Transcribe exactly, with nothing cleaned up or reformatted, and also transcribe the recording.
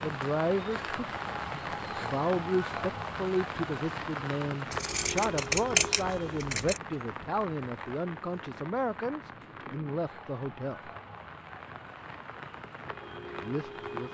The driver bowed respectfully to the whiskered man, shot a broadside of invective Italian at the unconscious Americans, and left the hotel. Listless